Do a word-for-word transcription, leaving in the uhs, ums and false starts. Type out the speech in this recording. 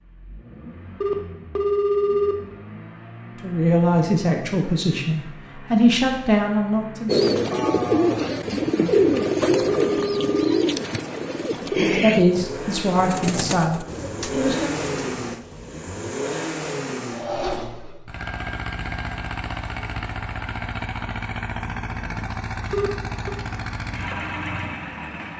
To realise his actual position, and he shut down and locked himself. That is, his wife and son. He was not